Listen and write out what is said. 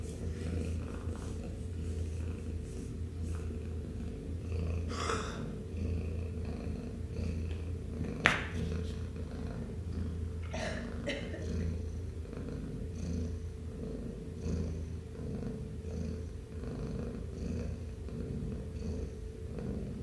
(no speech)